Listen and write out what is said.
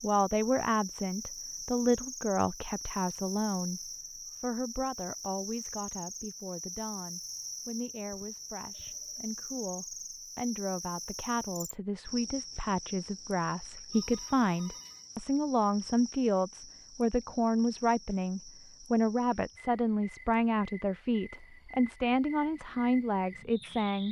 While they were absent, the little girl kept house alone, for her brother always got up before the dawn, when the air was fresh and cool, and drove out the cattle to the sweetest patches of grass he could find, passing along some fields where the corn was ripening, when a rabbit suddenly sprang out at their feet, and standing on its hind legs it sang,